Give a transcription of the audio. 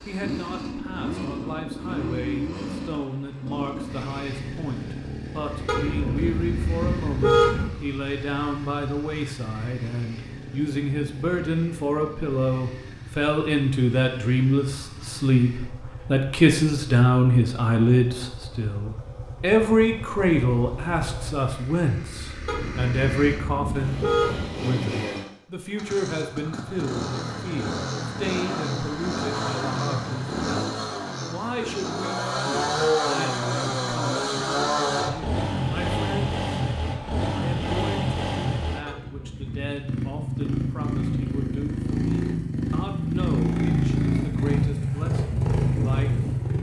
He had not passed on life's highway the stone that marks the highest point, but being weary for a moment, he lay down by the wayside and, using his burden for a pillow, fell into that dreamless sleep that kisses down his eyelids still. Every cradle asks us whence, and every coffin whither. The future has been filled with fear, stained and polluted by the heart of death. Why should we my friend, I am going to do that which the dead often promised he would do for me. God knows which is the greatest blessing, life